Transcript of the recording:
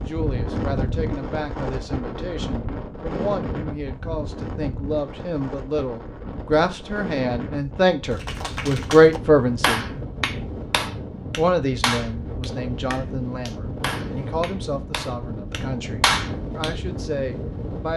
Julius, rather taken aback by this invitation, from one whom he had cause to think loved him but little, grasped her hand and thanked her with great fervency. One of these men was named Jonathan Lambert, and he called himself the sovereign of the country. I should say, by